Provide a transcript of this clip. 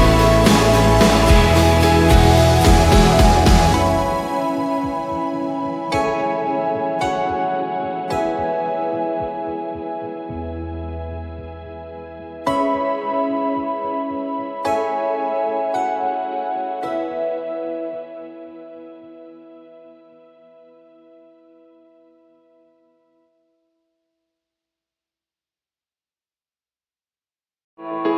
(no speech)